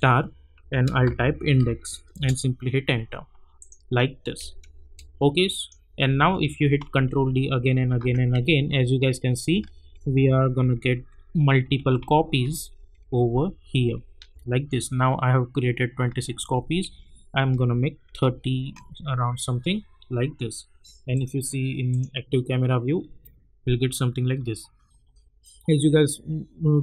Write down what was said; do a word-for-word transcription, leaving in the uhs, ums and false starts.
star and I'll type index and simply hit enter like this. Okay, and now if you hit Control D again and again and again, as you guys can see, we are gonna get multiple copies over here like this. Now I have created twenty-six copies. I'm gonna make thirty around something like this, and if you see in active camera view, we'll get something like this. As you guys